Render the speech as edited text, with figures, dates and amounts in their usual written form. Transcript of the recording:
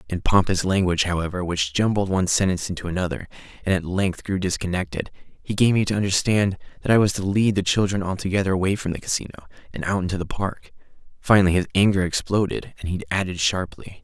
In pompous language, however, which jumbled one sentence into another, and at length grew disconnected, he gave me to understand that I was to lead the children altogether away from the casino and out into the park. Finally, his anger exploded, and he added sharply,